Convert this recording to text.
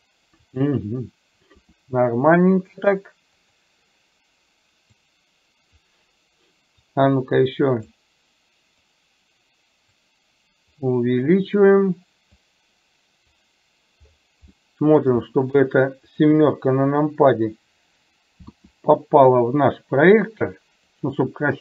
Нормальненький так. А ну-ка еще увеличиваем. Смотрим, чтобы эта семерка на нампаде попала в наш проектор. Ну, чтобы красиво